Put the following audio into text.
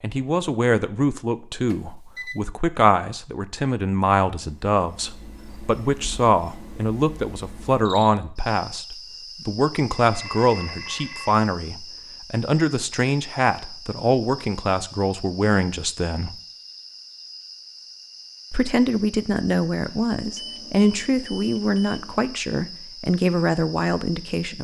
And he was aware that Ruth looked too, with quick eyes that were timid and mild as a dove's, but which saw, in a look that was a flutter on and past, the working-class girl in her cheap finery, and under the strange hat that all working-class girls were wearing just then. Pretended we did not know where it was, and in truth we were not quite sure, and gave a rather wild indication